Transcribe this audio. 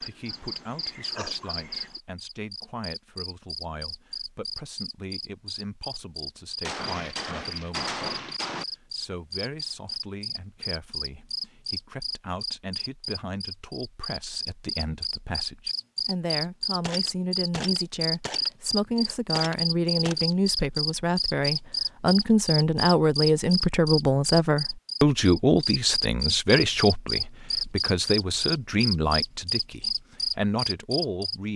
He put out his flashlight and stayed quiet for a little while, but presently it was impossible to stay quiet another moment. So very softly and carefully, he crept out and hid behind a tall press at the end of the passage. And there, calmly seated in an easy chair, smoking a cigar and reading an evening newspaper, was Rathbury, unconcerned and outwardly as imperturbable as ever. I told you all these things very shortly, because they were so dreamlike to Dickie, and not at all real.